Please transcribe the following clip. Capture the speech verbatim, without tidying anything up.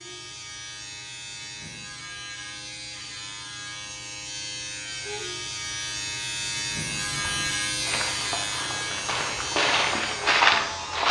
(no speech)